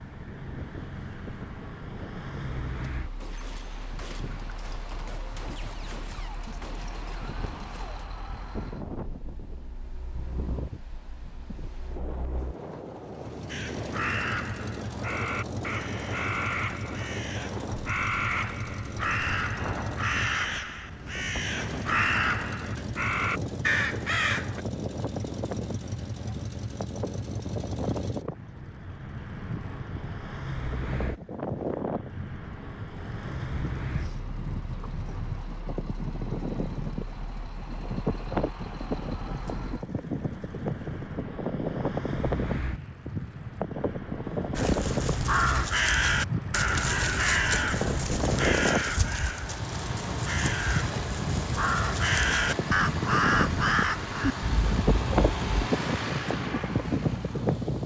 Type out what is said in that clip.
(no speech)